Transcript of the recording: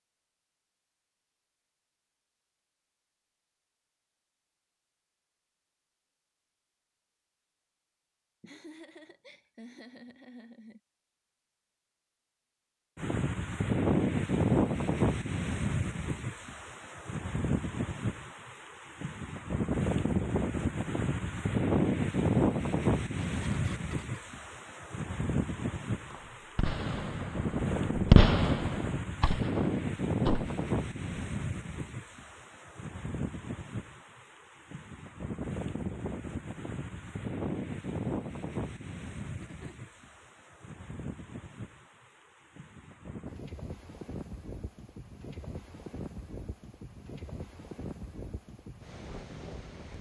(no speech)